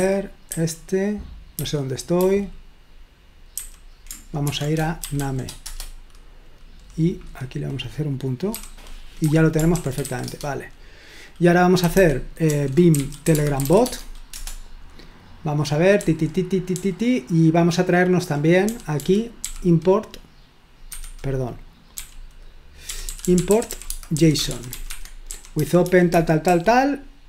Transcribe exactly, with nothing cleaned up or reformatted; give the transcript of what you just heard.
este, no sé dónde estoy. Vamos a ir a name. Y aquí le vamos a hacer un punto. Y ya lo tenemos perfectamente, vale. Y ahora vamos a hacer eh, Beam Telegram Bot. Vamos a ver, ti, ti, ti, ti, ti, ti, ti, y vamos a traernos también aquí import, perdón, import JSON with open tal, tal, tal, tal.